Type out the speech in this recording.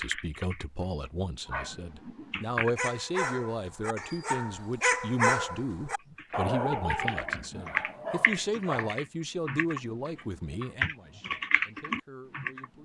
to speak out to Paul at once, and I said, "Now, if I save your life, there are 2 things which you must do." But he read my thoughts and said, "If you save my life, you shall do as you like with me and my sheep, and take her where you please."